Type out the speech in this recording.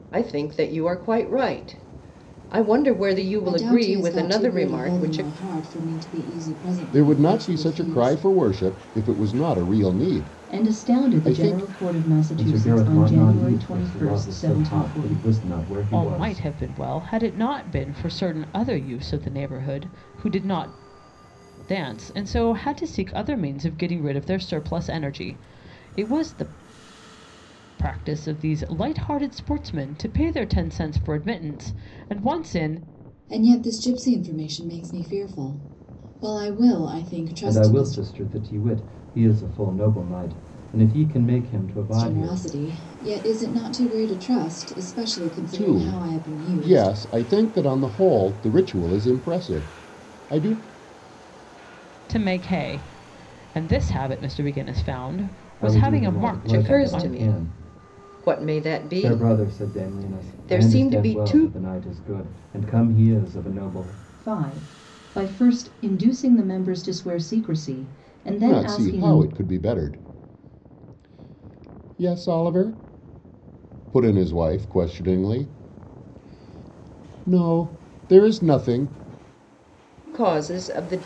I think that you are quite right. I wonder whether you will agree with another remark which... There would not be such a cry for worship if it was not a real need. And astounded the General Court of Massachusetts on January 21st, 1740. All might have been well had it not been for certain other youths of the neighborhood who did not dance, and so had to seek other means of getting rid of their surplus energy. It was the practice of these light-hearted sportsmen to pay their 10 cents for admittance, and once in... And yet this gypsy information makes me fearful. Well, I will, I think, trust him. And I will, sister, that ye would. He is a full noble knight, and if ye can make him to abide generosity, yet is it not too great a trust, especially considering how I have been used? Yes, I think that on the whole, the ritual is impressive. I do... To make hay. And this habit, Mr. McGinnis found, was having a marked effect on me. What may that be? Fair brother, said Dame Linus, there seem to be two... The knight is good, and come he is of a noble. 5. By first inducing the members to swear secrecy, and then asking how it could be bettered. Yes, Oliver? Put in his wife questioningly. No, there is nothing. Causes of the